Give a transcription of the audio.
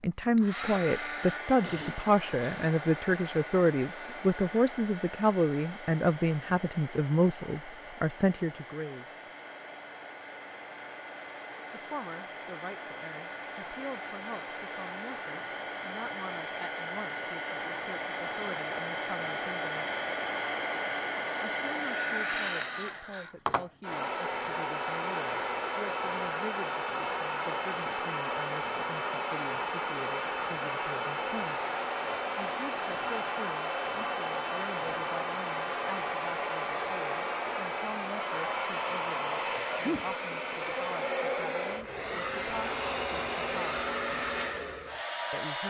In times of quiet, the studs of the Pasha and of the Turkish authorities, with the horses of the cavalry and of the inhabitants of Mosul, are sent here to graze. The former, the rightful heir, appealed for help to Sultan Yusuf, and that monarch at once secured the Turkish authority in the southern kingdom. Ashur paid great calls at Talhid excavated by Leo, who has given a vivid description of the verdant plain on which the ancient city is situated, preserved by these pens. These groups are still seen, afterwards ruined over Babylon, as the Basra of Assyria, and Sultan Yusuf has overlaid an offering to the gods of Babylon, or Sukkot, or Sukkot.